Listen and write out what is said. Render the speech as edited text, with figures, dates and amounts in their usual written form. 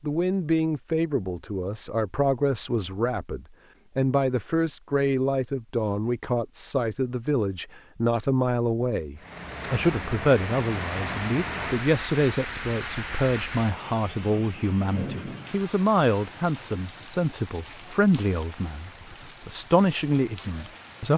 The wind being favorable to us, our progress was rapid, and by the first gray light of dawn we caught sight of the village not a mile away. I should have preferred it otherwise, indeed, but yesterday's exploits have purged my heart of all humanity. He was a mild, handsome, sensible, friendly old man, astonishingly ignorant.